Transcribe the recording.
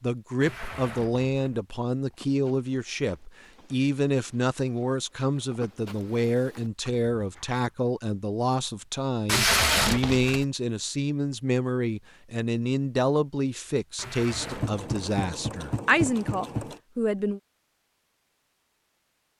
the grip of the land upon the keel of your ship, even if nothing worse comes of it than the wear and tear of tackle and the loss of time, remains in a seaman's memory and an indelibly fixed taste of disaster. Eisenkopf, who had been